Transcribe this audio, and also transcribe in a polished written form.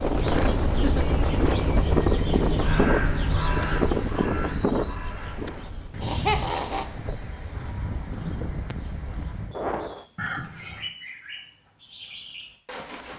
(no speech)